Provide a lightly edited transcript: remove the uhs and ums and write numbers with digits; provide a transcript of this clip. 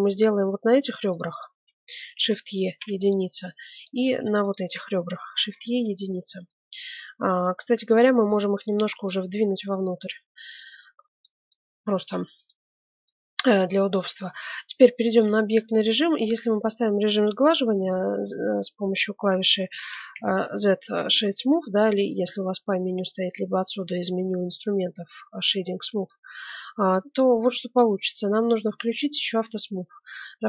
Мы сделаем вот на этих ребрах Shift-E единица и на вот этих ребрах Shift-E единица. Кстати говоря, мы можем их немножко уже вдвинуть вовнутрь. Просто для удобства. Теперь перейдем на объектный режим. И если мы поставим режим сглаживания с помощью клавиши Z Shade Smooth, да, или если у вас по меню стоит либо отсюда из меню инструментов Shading Smooth, то вот что получится. Нам нужно включить еще автосмув.